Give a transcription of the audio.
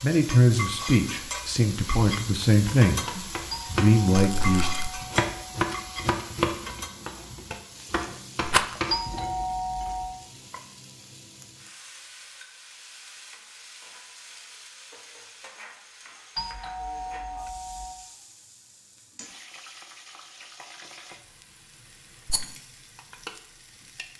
Many turns of speech seem to point to the same thing, dreamlike views.